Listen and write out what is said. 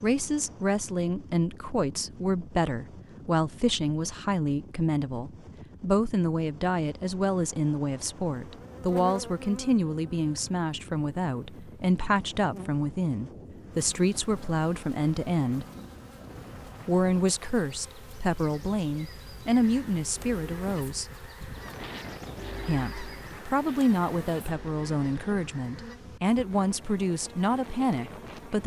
Races, wrestling, and quoits were better, while fishing was highly commendable, both in the way of diet as well as in the way of sport. The walls were continually being smashed from without and patched up from within. The streets were plowed from end to end. Warren was cursed, Pepperell blamed, and a mutinous spirit arose. Camp, probably not without Pepperell's own encouragement, and at once produced not a panic,